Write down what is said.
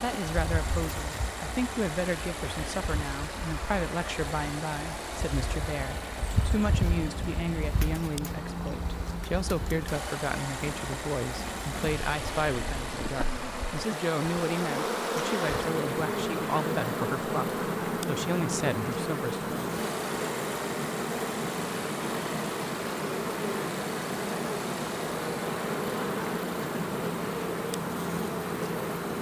That is rather a poser. I think you had better give her some supper now, and a private lecture by and by, said Mr. Bear, too much amused to be angry at the young lady's exploit. She also appeared to have forgotten her hatred of boys, and played I Spy with them in the dark. Mrs. Joe knew what he meant, but she liked her little black sheep all the better for her fluff, though she only said in her soberest way,